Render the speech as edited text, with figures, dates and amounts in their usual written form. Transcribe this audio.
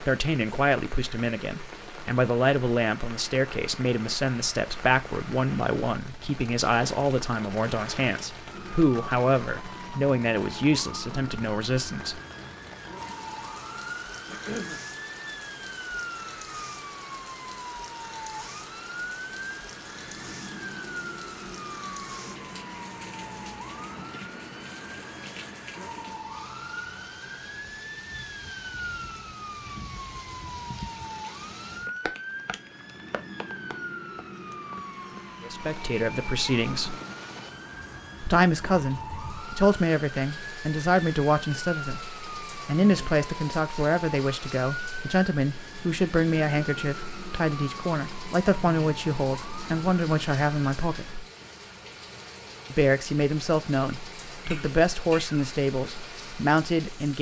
D'Artagnan quietly pushed him in again, and by the light of a lamp on the staircase made him ascend the steps backward one by one, keeping his eyes all the time on Mordaunt's hands, who, however, knowing that it was useless, attempted no resistance. Spectator of the proceedings. But I am his cousin. He told me everything, and desired me to watch instead of him, and in his place to conduct wherever they wished to go, a gentleman who should bring me a handkerchief tied at each corner, like that one in which you hold, and one in which I have in my pocket. In the barracks he made himself known, took the best horse in the stables, mounted, and